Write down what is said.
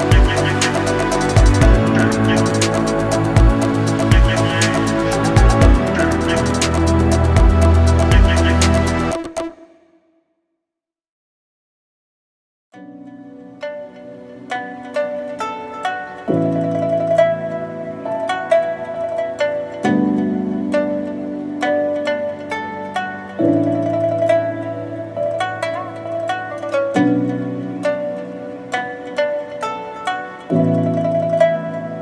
(no speech)